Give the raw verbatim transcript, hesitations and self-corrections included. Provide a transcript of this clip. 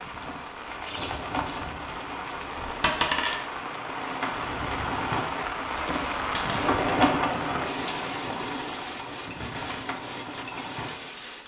(no speech)